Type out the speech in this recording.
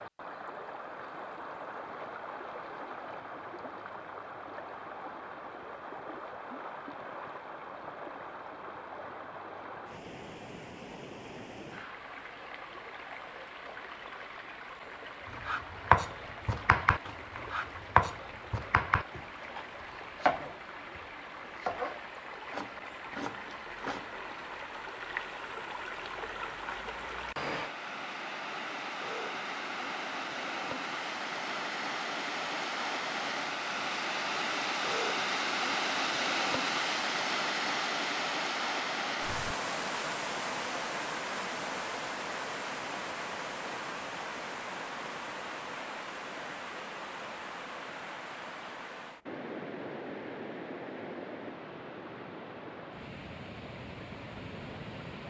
(no speech)